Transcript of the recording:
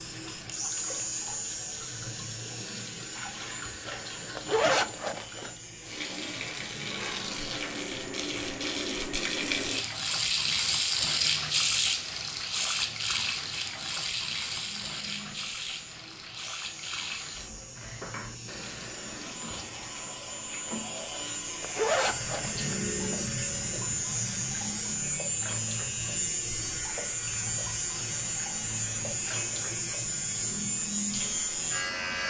(no speech)